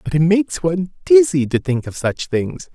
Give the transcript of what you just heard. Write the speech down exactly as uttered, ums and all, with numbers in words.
but it makes one dizzy to think of such things.